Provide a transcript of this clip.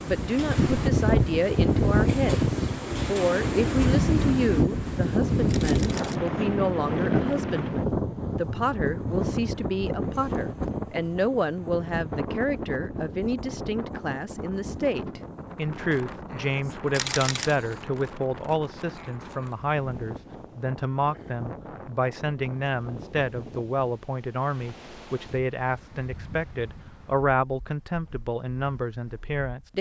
But do not put this idea into our heads, for if we listen to you, the husbandman will be no longer a husbandman, the potter will cease to be a potter, and no one will have the character of any distinct class in the state." In truth, James would have done better to withhold all assistance from the Highlanders than to mock them by sending them, instead of the well-appointed army which they had asked and expected, a rabble contemptible in numbers and appearance.